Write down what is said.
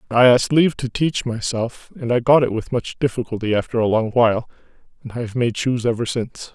I asked leave to teach myself, and I got it with much difficulty after a long while, and I have made shoes ever since.